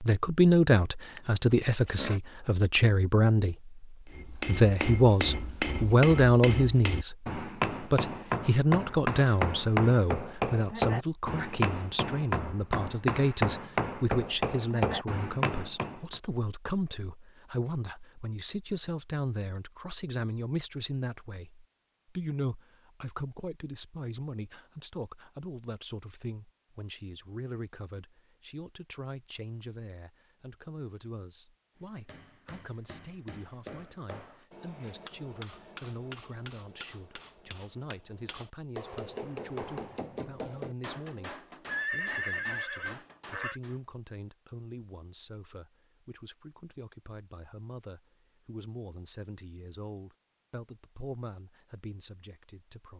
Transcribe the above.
There could be no doubt as to the efficacy of the cherry brandy. There he was, well down on his knees. But he had not got down so low without some little cracking and straining on the part of the gaiters with which his legs were encompassed. What's the world come to, I wonder, when you sit yourself down there and cross-examine your mistress in that way? Do you know, I've come quite to despise money and stock and all that sort of thing. When she is really recovered, she ought to try change of air and come over to us. Why, I'll come and stay with you half my time and nurse the children as an old grand-aunt should. Charles Knight and his companions passed through Chawton about 9 this morning. Later than it used to be, the sitting-room contained only one sofa, which was frequently occupied by her mother, who was more than 70 years old, felt that the poor man had been subjected to